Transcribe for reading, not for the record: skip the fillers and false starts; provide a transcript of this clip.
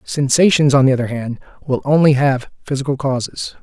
Sensations, on the other hand, will only have physical causes.